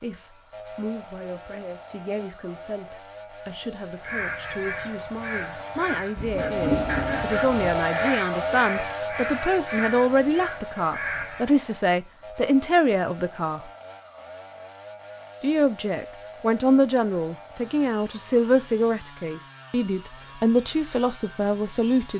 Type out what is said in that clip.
If, moved by your prayers, she gave his consent, I should have the courage to refuse mine. My idea is—it is only an idea, understand—that the person had already left the car, that is to say, the interior of the car." "Do you object?" went on the General, taking out a silver cigarette case. Edith and the two philosophers were saluted